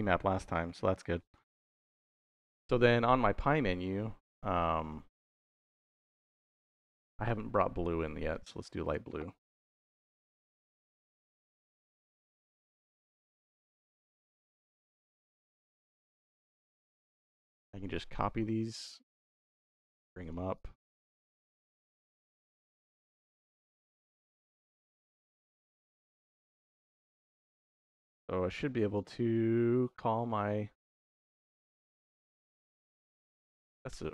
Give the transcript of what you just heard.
map last time, so that's good. So then on my pie menu, I haven't brought blue in yet, so let's do light blue. I can just copy these, bring them up. So I should be able to call my, that's